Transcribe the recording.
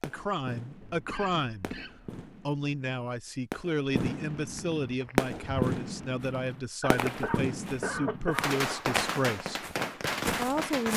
A crime. Only now I see clearly the imbecility of my cowardice now that I have decided to face this superfluous disgrace. I also